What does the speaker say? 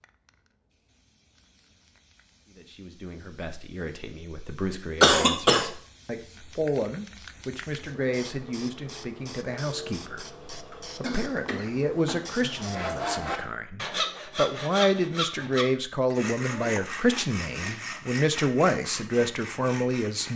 That she was doing her best to irritate me with the Bruce Graves answers. Like Poland, which Mr. Graves had used in speaking to the housekeeper. Apparently, it was a Christian name of some kind. But why did Mr. Graves call the woman by her Christian name when Mr. Weiss addressed her formally as